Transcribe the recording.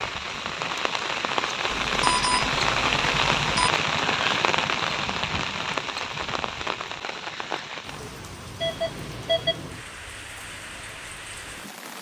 (no speech)